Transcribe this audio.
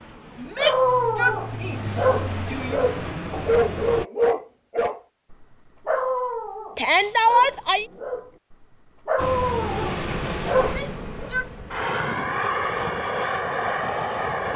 Mr. Pete, do you? $10 I. Mr.